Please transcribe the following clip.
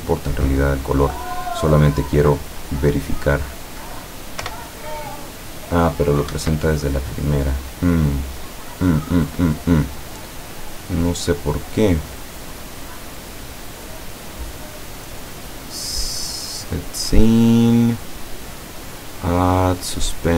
importa en realidad el color, solamente quiero verificar. Pero lo presenta desde la primera. No sé por qué. Set scene, add suspense.